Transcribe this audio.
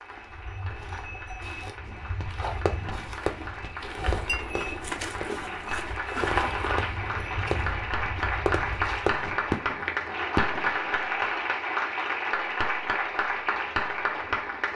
(no speech)